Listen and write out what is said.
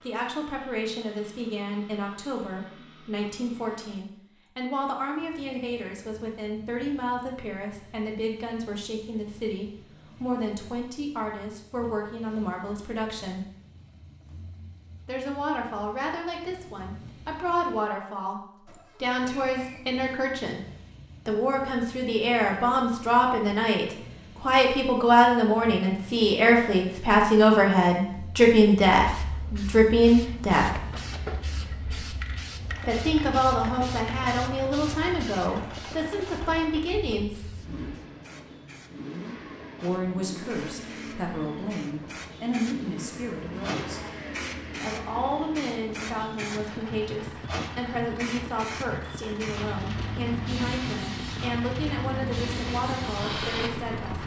The actual preparation of this began in October 1914, and while the army of the invaders was within 30 miles of Paris and the big guns were shaking the city, more than 20 artists were working on the marvelous production. There's a waterfall rather like this one, a broad waterfall, down towards Innertkirchen. The war comes through the air, bombs drop in the night. Quiet people go out in the morning and see air fleets passing overhead, dripping death. Dripping death. But think of all the hopes I had only a little time ago. The sense of fine beginnings. Warren was cursed, Pepperell blamed, and a mutinous spirit arose. Of all the men, Feldman was contagious, and presently he saw Kurt standing alone, hands behind him, and looking at one of the distant waterfalls very steadfastly.